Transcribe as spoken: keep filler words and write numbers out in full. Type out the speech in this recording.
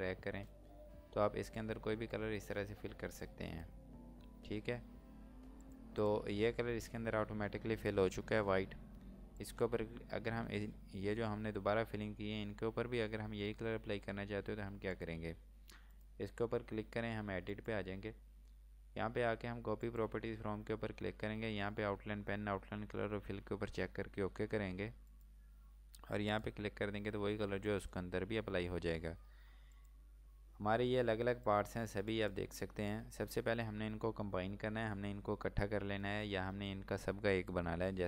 Drag करें तो आप इसके अंदर कोई भी कलर इस तरह से फिल कर सकते हैं। ठीक है, तो ये कलर इसके अंदर ऑटोमेटिकली फिल हो चुका है वाइट। इसके ऊपर अगर हम ये जो हमने दोबारा फिलिंग की है इनके ऊपर भी अगर हम यही कलर अप्लाई करना चाहते हो तो हम क्या करेंगे, इसके ऊपर क्लिक करें, हम एडिट पे आ जाएंगे। यहाँ पे आके हम कॉपी प्रॉपर्टीज़ फ्रॉम के ऊपर क्लिक करेंगे। यहाँ पे आउटलाइन पेन, आउटलाइन कलर और फिल के ऊपर चेक करके ओके करेंगे और यहाँ पे क्लिक कर देंगे तो वही कलर जो है उसके अंदर भी अप्लाई हो जाएगा। हमारे ये अलग अलग पार्ट्स हैं सभी, आप देख सकते हैं। सबसे पहले हमने इनको कंबाइन करना है, हमने इनको इकट्ठा कर लेना है या हमने इनका सब का एक बना लिया है।